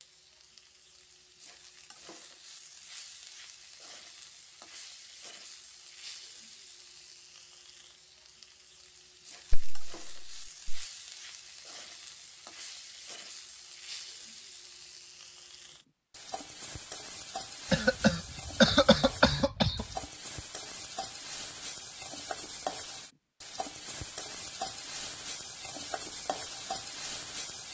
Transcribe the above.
(no speech)